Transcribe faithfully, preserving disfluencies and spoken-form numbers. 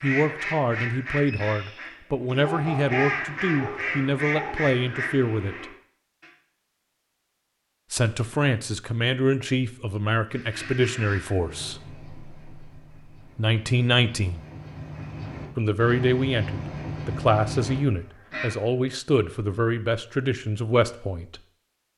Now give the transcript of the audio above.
He worked hard and he played hard, but whenever he had work to do, he never let play interfere with it. Sent to France as Commander-in-Chief of American Expeditionary Force. nineteen nineteen. From the very day we entered, the class as a unit has always stood for the very best traditions of West Point.